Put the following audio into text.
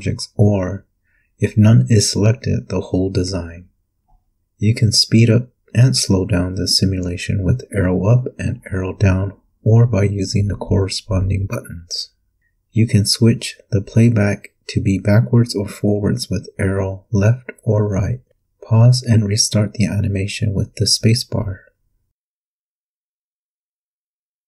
objects, or if none is selected, the whole design. You can speed up and slow down the simulation with arrow up and arrow down, or by using the corresponding buttons. You can switch the playback to be backwards or forwards with arrow left or right. Pause and restart the animation with the spacebar.